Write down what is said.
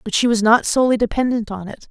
but she was not solely dependent on it.